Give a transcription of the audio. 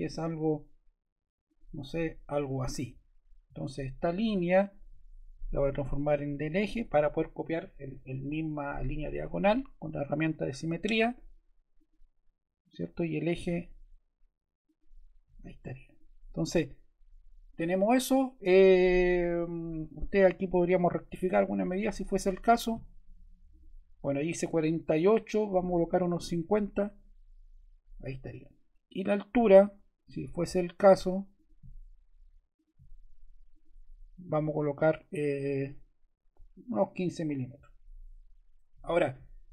que es algo, no sé, algo así. Entonces esta línea la voy a transformar en del eje para poder copiar el misma línea diagonal con la herramienta de simetría, ¿cierto? Y el eje, ahí estaría. Entonces tenemos eso. Usted aquí podríamos rectificar alguna medida si fuese el caso. Bueno, ahí dice 48, vamos a colocar unos 50, ahí estaría. Y la altura, si fuese el caso, vamos a colocar unos 15 milímetros. Ahora,